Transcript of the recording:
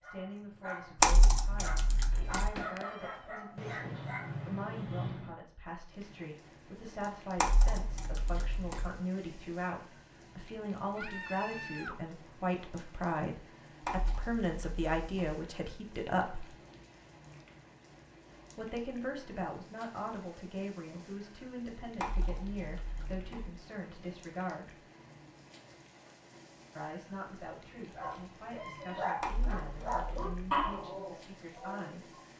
Standing before this braided pile, the eye regarded its present usage, the mind dwelt upon its past history, with a satisfied sense of functional continuity throughout, a feeling almost of gratitude and quite of pride, at the permanence of the idea which had heaped it up. What they conversed about was not audible to Gabriel, who was too independent to get near, though too concerned to disregard. Not without truth, but in a quiet discussion of any matter which within reach of the speaker's eyes,